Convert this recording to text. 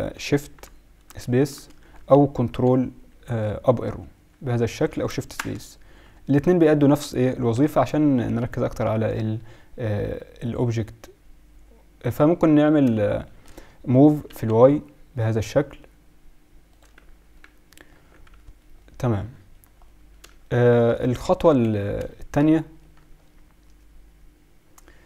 شيفت سبيس او كنترول اب ايرو بهذا الشكل، او شيفت سبيس. الاثنين بيأدوا نفس الوظيفة عشان نركز اكتر على الاوبجكت. فممكن نعمل موف في الواي بهذا الشكل. تمام. الخطوة الثانية